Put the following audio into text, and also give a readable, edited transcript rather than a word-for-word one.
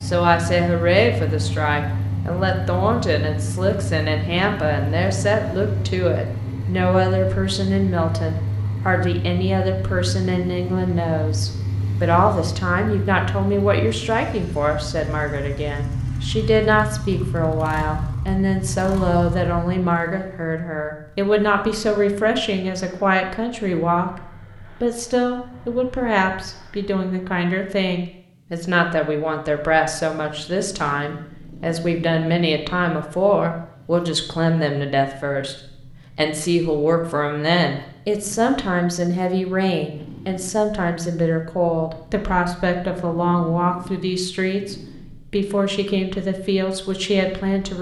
So I say hooray for the strike, and let Thornton and Slickson and Hampa and their set look to it. No other person in Milton, hardly any other person in England knows. But all this time you've not told me what you're striking for, said Margaret again. She did not speak for a while, and then so low that only Margaret heard her. It would not be so refreshing as a quiet country walk, but still it would perhaps be doing the kinder thing. It's not that we want their breasts so much this time, as we've done many a time afore. We'll just clem them to death first, and see who'll work for 'em then. It's sometimes in heavy rain, and sometimes in bitter cold. The prospect of the long walk through these streets, before she came to the fields which she had planned to